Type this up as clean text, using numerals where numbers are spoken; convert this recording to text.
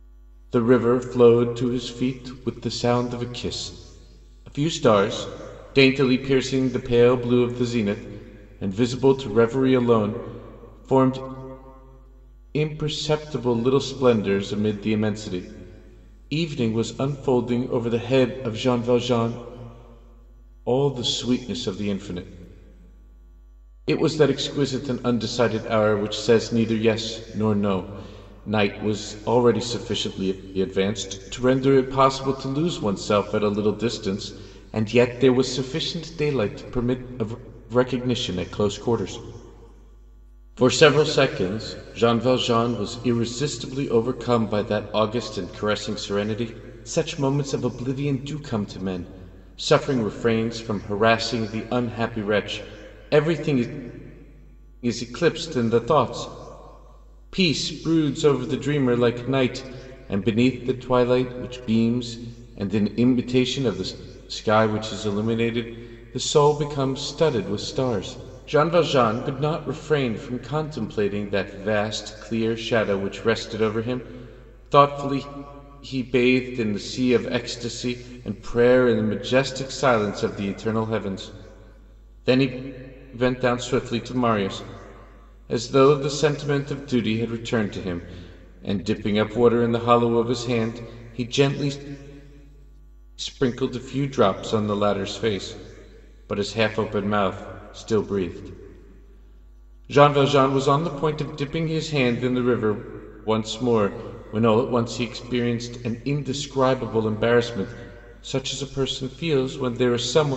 The river flowed to his feet with the sound of a kiss. A few stars, daintily piercing the pale blue of the zenith, and visible to reverie alone, formed imperceptible little splendors amid the immensity. Evening was unfolding over the head of Jean Valjean all the sweetness of the infinite. It was that exquisite and undecided hour which says neither yes nor no. Night was already sufficiently advanced to render it possible to lose oneself at a little distance, and yet there was sufficient daylight to permit of recognition at close quarters. For several seconds, Jean Valjean was irresistibly overcome by that august and caressing serenity. Such moments of oblivion do come to men. Suffering refrains from harassing the unhappy wretch. Everything is eclipsed in the thoughts. Peace broods over the dreamer like night, and beneath the twilight which beams, and in imitation of the sky which is illuminated, the soul becomes studded with stars. Jean Valjean could not refrain from contemplating that vast, clear shadow which rested over him. Thoughtfully he bathed in the sea of ecstasy and prayer in the majestic silence of the eternal heavens. Then he bent down swiftly to Marius, as though the sentiment of duty had returned to him, and dipping up water in the hollow of his hand, he gently sprinkled a few drops on the latter's face, but his half-open mouth still breathed. Jean Valjean was on the point of dipping his hand in the river once more, when all at once he experienced an indescribable embarrassment, such as a person feels when there is someone